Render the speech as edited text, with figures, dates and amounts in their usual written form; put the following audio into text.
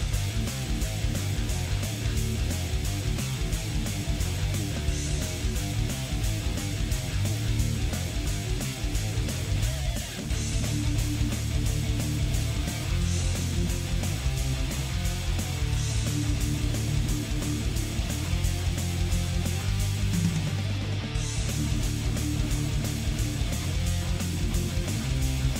(no speech)